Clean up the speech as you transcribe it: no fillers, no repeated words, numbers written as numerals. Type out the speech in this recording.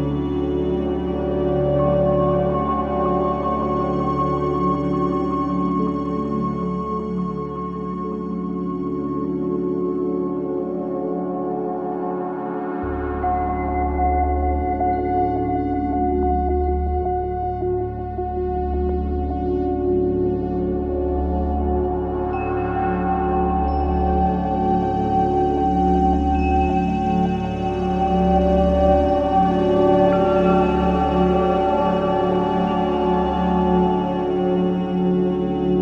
(no speech)